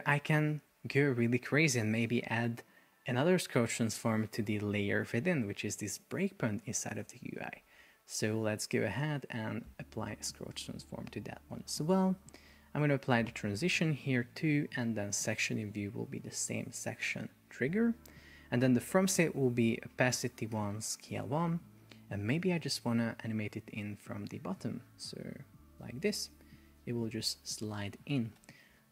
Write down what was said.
I can go really crazy and maybe add another Scorch transform to the layer within, which is this breakpoint inside of the UI. So let's go ahead and apply a Scorch transform to that one as well. I'm going to apply the transition here too, and then section in view will be the same section trigger. And then the from state will be opacity 1, scale 1. And maybe I just want to animate it in from the bottom. So like this, it will just slide in.